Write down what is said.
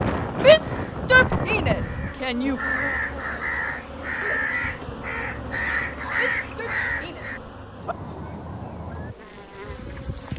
Mr. Penis, can you... Mr. Penis.